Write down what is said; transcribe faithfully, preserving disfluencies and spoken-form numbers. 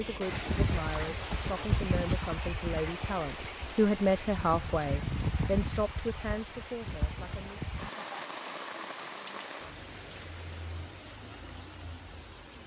a group of admirers, stopping to murmur something to Lady Talent, who had met her halfway, then stopped with hands before her like a meek